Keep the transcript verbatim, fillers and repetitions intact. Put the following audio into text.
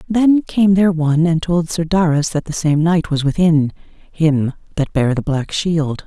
Then came there one and told Sir Darras that the same knight was within, him that bare the black shield.